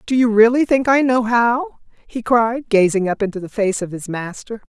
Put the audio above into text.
"Do you really think I know how?" he cried, gazing up into the face of his master.